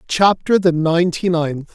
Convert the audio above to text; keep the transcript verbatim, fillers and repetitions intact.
Chapter the ninety-ninth.